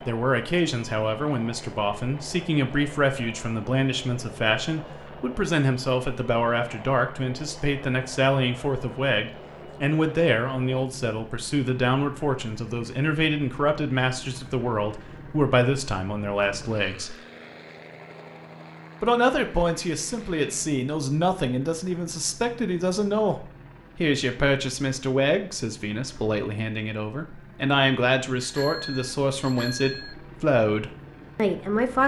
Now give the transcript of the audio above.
There were occasions, however, when Mr. Boffin, seeking a brief refuge from the blandishments of fashion, would present himself at the Bower after dark to anticipate the next sallying forth of Wegg, and would there, on the old settle, pursue the downward fortunes of those enervated and corrupted masters of the world who were by this time on their last legs. But on other points he is simply at sea, knows nothing, and doesn't even suspect that he doesn't know. "Here's your purchase, Mr. Wegg," says Venus, politely handing it over, "and I am glad to restore it to the source from whence it flowed." Right, and my father